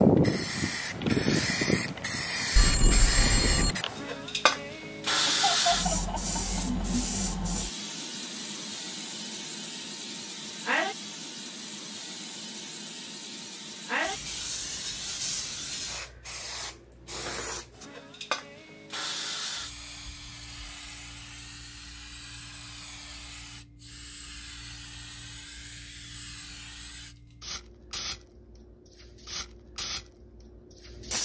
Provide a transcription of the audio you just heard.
(no speech)